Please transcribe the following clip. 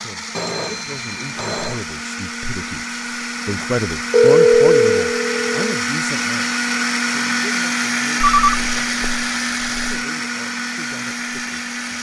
It was an incomparable stupidity. Incredible. Unpardonable. I'm a decent man.